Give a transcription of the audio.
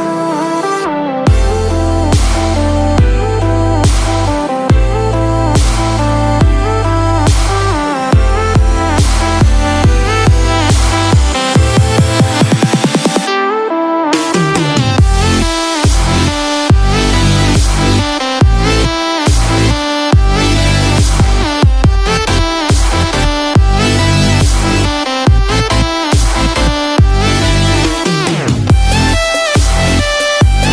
(no speech)